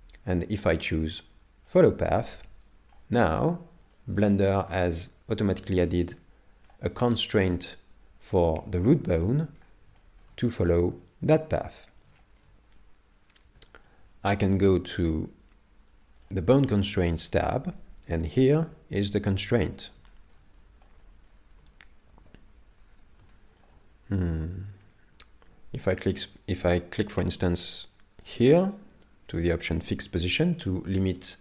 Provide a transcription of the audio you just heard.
And if I choose follow path, now Blender has automatically added a constraint for the root bone to follow that path. I can go to the Bone Constraints tab, and here is the constraint. If I click, for instance, here to the option Fixed Position to limit